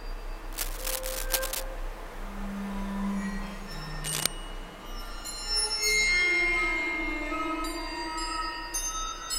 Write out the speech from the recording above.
(no speech)